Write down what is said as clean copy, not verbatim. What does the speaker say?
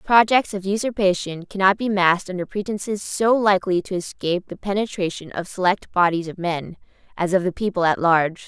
Projects of usurpation cannot be masked under pretenses so likely to escape the penetration of select bodies of men, as of the people at large.